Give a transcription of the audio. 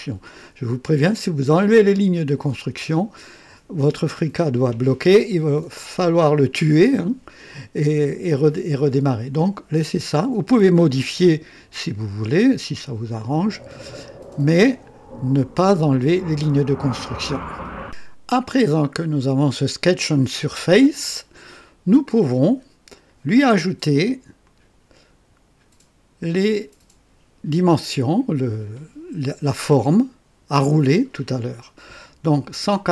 Je vous préviens, si vous enlevez les lignes de construction, votre FreeCAD doit bloquer, il va falloir le tuer hein, et redémarrer. Donc laissez ça, vous pouvez modifier si vous voulez, si ça vous arrange, mais ne pas enlever les lignes de construction. À présent que nous avons ce Sketch on Surface, nous pouvons lui ajouter les dimensions, la forme à rouler tout à l'heure. Donc 180